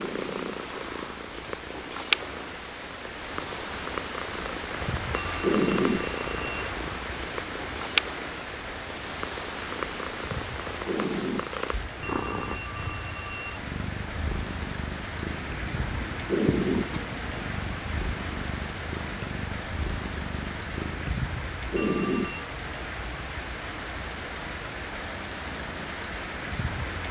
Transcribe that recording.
(no speech)